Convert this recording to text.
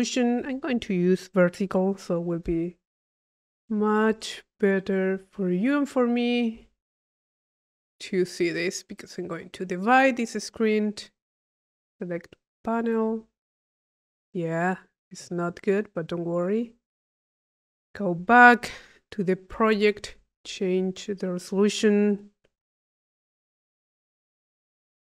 I'm going to use vertical, so it will be much better for you and for me to see this, because I'm going to divide this screen, select panel. Yeah, it's not good, but don't worry. Go back to the project, change the resolution.